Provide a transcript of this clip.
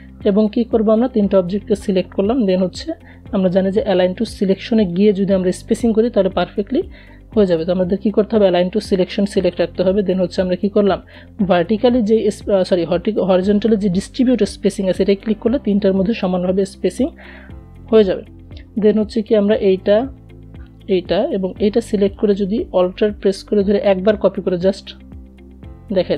এবং কি করব আমরা তিনটা অবজেক্টকে সিলেক্ট করলাম, দেন হচ্ছে আমরা জানি যে অ্যালাইন টু সিলেকশনে গিয়ে যদি আমরা স্পেসিং করি তাহলে পারফেক্টলি হয়ে যাবে। তো আমাদের কি করতে হবে, অ্যালাইন টু সিলেকশন সিলেক্ট রাখতে হবে। দেন হচ্ছে আমরা কি করলাম, ভার্টিক্যালি যে হরিজন্টালি যে ডিস্ট্রিবিউট স্পেসিং আছে এটাই ক্লিক করলে তিনটার মধ্যে সমানভাবে স্পেসিং হয়ে যাবে। দেন হচ্ছে কি আমরা এইটা এবং এইটা সিলেক্ট করে যদি অল্টার প্রেস করে ধরে একবার কপি করে জাস্ট দেখাই